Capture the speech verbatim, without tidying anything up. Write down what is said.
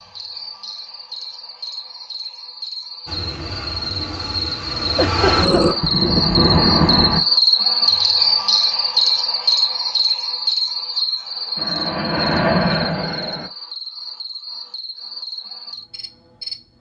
(no speech)